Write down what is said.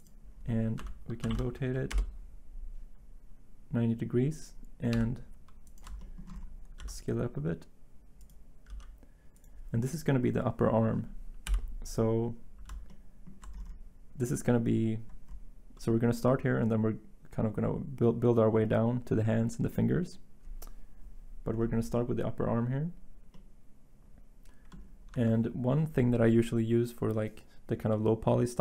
and we can rotate it 90 degrees and scale up a bit. And this is going to be the upper arm. So this is going to be, so we're going to start here, and then we're kind of going to build our way down to the hands and the fingers. But we're going to start with the upper arm here. And one thing that I usually use for like the kind of low poly style